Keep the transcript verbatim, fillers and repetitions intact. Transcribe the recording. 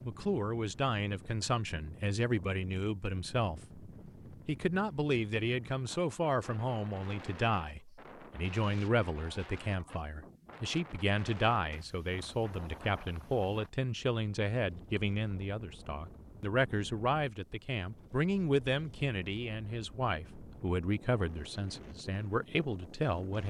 McClure was dying of consumption, as everybody knew but himself. He could not believe that he had come so far from home only to die, and he joined the revelers at the campfire. The sheep began to die, so they sold them to Captain Cole at ten shillings a head, giving in the other stock. The wreckers arrived at the camp, bringing with them Kennedy and his wife, who had recovered their senses and were able to tell what